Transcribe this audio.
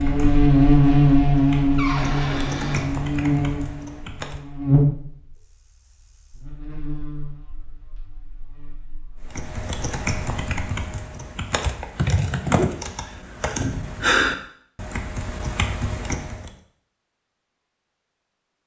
(no speech)